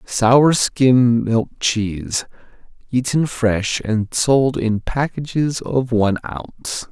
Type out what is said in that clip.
Sour skim milk cheese, eaten fresh and sold in packages of 1 ounce.